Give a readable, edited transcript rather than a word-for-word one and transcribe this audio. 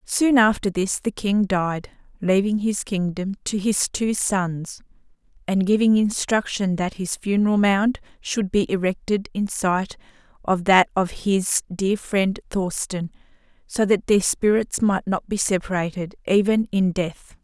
Soon after this the king died, leaving his kingdom to his 2 sons, and giving instruction that his funeral mound should be erected in sight of that of his dear friend Thorsten, so that their spirits might not be separated, even in death.